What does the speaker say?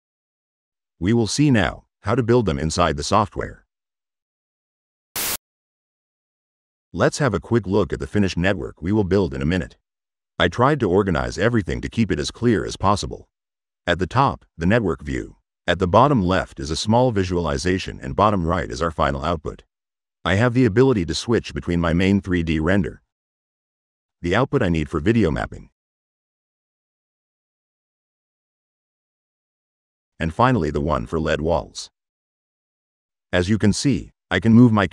We will see now how to build them inside the software. Let's have a quick look at the finished network we will build in a minute. I tried to organize everything to keep it as clear as possible. At the top, the network view. At the bottom left is a small visualization and bottom right is our final output. I have the ability to switch between my main 3D render, the output I need for video mapping, and finally the one for LED walls. As you can see, I can move my